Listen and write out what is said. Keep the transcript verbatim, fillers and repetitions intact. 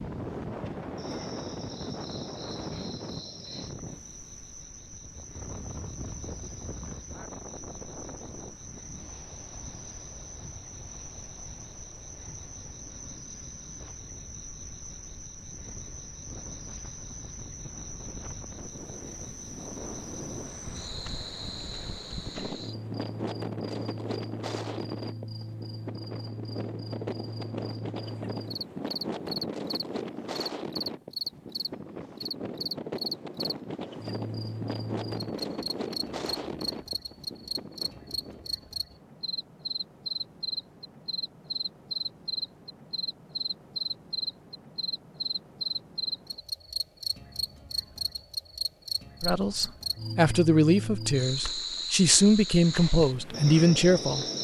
Rattles. After the relief of tears, she soon became composed and even cheerful.